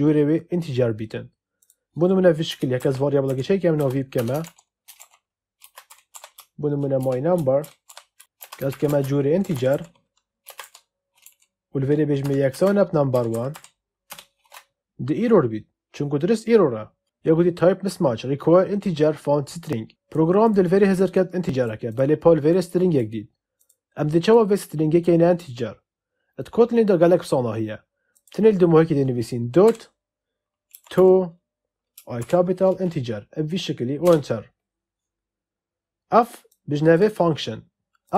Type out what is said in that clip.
جوری انتجار بیتن بونمونه في شكل يك از variable که چه ناوی بکمه بونمونه my number که از کمه جوری انتجار والفری بجمع یکسان اب نمبر 1 ده ایرور بید چونکو درست ایروره یا گویی تایپ mismatch require integer found string program دلوری هزار کرد انتجاره که بله پال وری string یک دید ام دی چوا و string که اینه انتجار ات کوتنی دا گلک صانعیه تنیل دموه که دنویسین دوت تو I capital integer اب وی شکلی و انتر اف بجنوه function